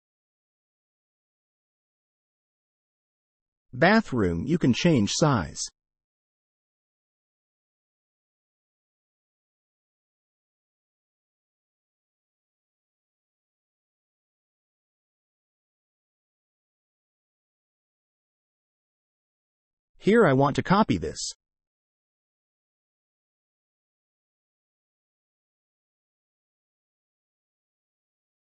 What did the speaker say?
Bathroom, you can change size. Here I want to copy this.